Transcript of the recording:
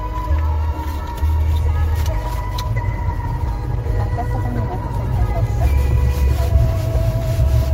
(no speech)